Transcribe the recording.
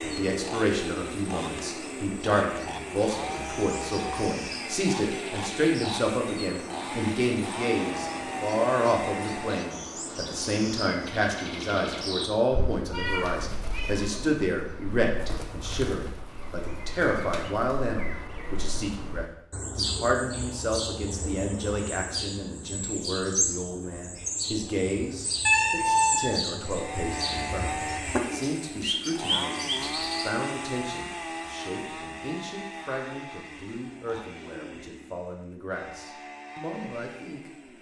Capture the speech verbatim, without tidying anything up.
the expiration of a few moments, he darted convulsively toward the silver coin, seized it, and straightened himself up again, and began to gaze far off over the plain, at the same time casting his eyes towards all points on the horizon, as he stood there erect and shivering, like a terrified wild animal which is seeking breakfast. He hardened himself against the angelic action and the gentle words of the old man. His gaze, fixed ten or twelve paces in front, seemed to be scrutinizing with profound attention the shape of an ancient fragment of blue earthenware which had fallen in the grass. Mama, I think